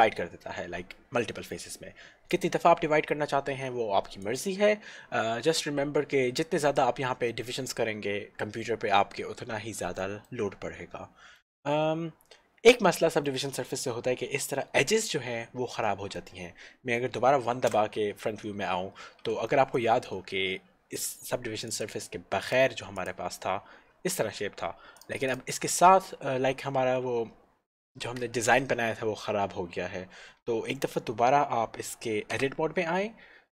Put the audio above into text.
Divide कर देता है लाइक मल्टीपल फेसेस में। कितनी दफ़ा आप डिवाइड करना चाहते हैं वो आपकी मर्ज़ी है। जस्ट रिमेंबर कि जितने ज़्यादा आप यहाँ पे डिविजन्स करेंगे कंप्यूटर पे आपके उतना ही ज़्यादा लोड बढ़ेगा। एक मसला सब डिवीज़न सरफेस से होता है कि इस तरह एजेस जो हैं वो ख़राब हो जाती हैं। मैं अगर दोबारा 1 दबा के फ्रंट व्यू में आऊँ तो अगर आपको याद हो कि इस सब डिवीज़न सरफेस के बग़ैर जो हमारे पास था इस तरह शेप था, लेकिन अब इसके साथ लाइक हमारा वो जो हमने डिज़ाइन बनाया था वो ख़राब हो गया है। तो एक दफ़ा दोबारा आप इसके एडिट मोड में आएँ